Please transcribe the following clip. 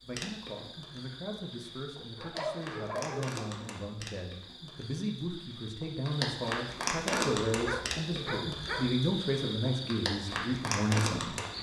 By 10 o'clock, when the crowds have dispersed and the purchasers have all gone home and gone to bed, the busy booth-keepers take down their stalls, pack up their wares, and disappear, leaving no trace of the next gaze to greet the morning sun.